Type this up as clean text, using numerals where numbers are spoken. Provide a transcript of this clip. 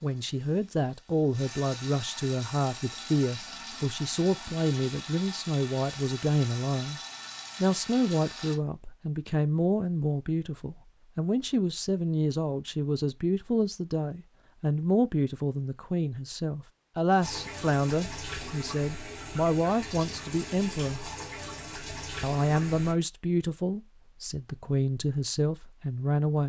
When she heard that, all her blood rushed to her heart with fear, for she saw plainly that little Snow White was again alive. Now Snow White grew up, and became more and more beautiful, and when she was 7 years old she was as beautiful as the day, and more beautiful than the Queen herself. "Alas, Flounder," he said, "my wife wants to be emperor." "I am the most beautiful," said the Queen to herself, and ran away.